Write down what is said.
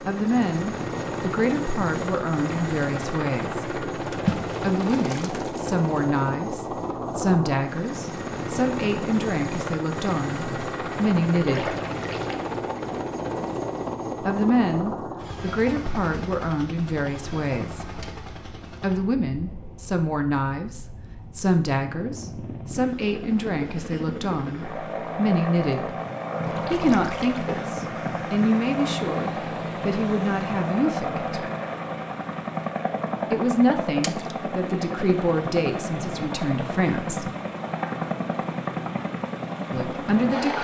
Of the men, the greater part were earned in various ways. Of the women, some wore knives, some daggers, some ate and drank as they looked on, many knitted. Of the men, the greater part were earned in various ways. Of the women, some wore knives, some daggers, some ate and drank as they looked on, many knitted. He cannot think this, and you may be sure that he would not have you think it. It was nothing that the decree bore date since his return to France. Under the decree